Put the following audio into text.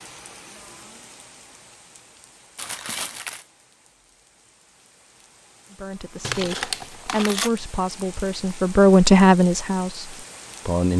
Burnt at the stake, and the worst possible person for Berwin to have in his house. Upon